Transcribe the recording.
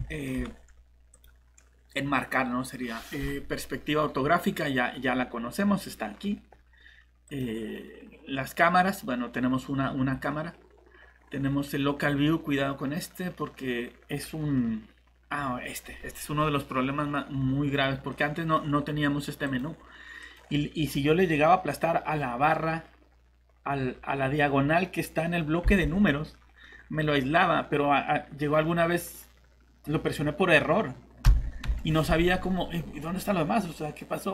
enmarcar, ¿no? Sería perspectiva ortográfica, ya la conocemos, está aquí. Las cámaras, bueno, tenemos una cámara. Tenemos el local view, cuidado con este porque es un... este es uno de los problemas muy graves porque antes no teníamos este menú. Y si yo le llegaba a aplastar a la barra, a la diagonal que está en el bloque de números, me lo aislaba, pero llegó alguna vez, lo presioné por error y no sabía cómo, ¿dónde están los demás? O sea, ¿qué pasó?